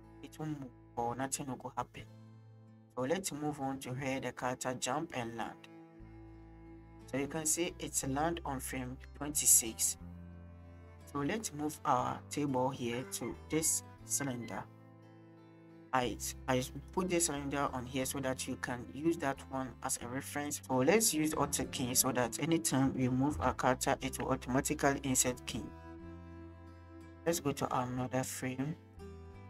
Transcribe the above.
it won't move or nothing will go happen. So let's move on to where the character jump and land. So you can see it's land on frame 26. So let's move our table here to this cylinder. I put this cylinder on here so that you can use that one as a reference. So let's use auto key so that anytime we move our character, it will automatically insert key. Let's go to another frame